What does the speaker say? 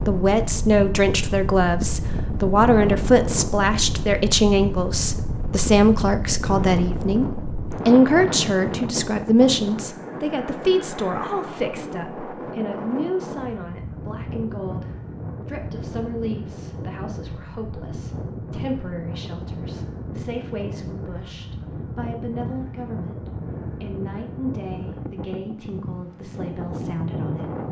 The wet snow drenched their gloves. The water underfoot splashed their itching ankles. The Sam Clarks called that evening and encouraged her to describe the missions. They got the feed store all fixed up and a new sign on it, black and gold, dripped of summer leaves. The houses were hopeless, temporary shelters. The Safeways were bushed by a benevolent government, and night and day the gay tinkle of the sleigh bells sounded on it.